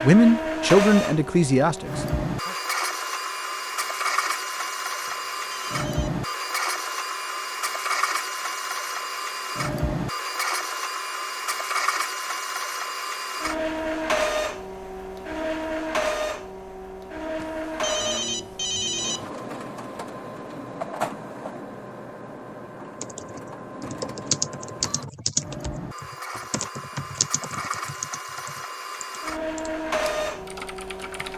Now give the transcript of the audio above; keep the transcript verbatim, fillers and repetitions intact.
women, children, and ecclesiastics.